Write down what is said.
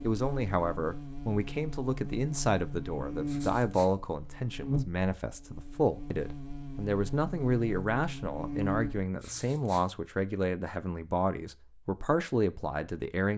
It was only, however, when we came to look at the inside of the door that the diabolical intention was manifest to the full. And there was nothing really irrational in arguing that the same laws which regulated the heavenly bodies were partially applied to the erring